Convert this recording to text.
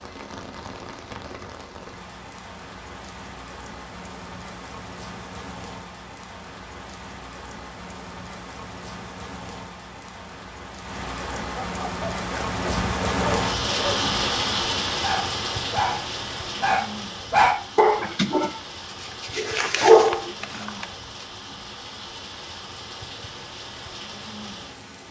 (no speech)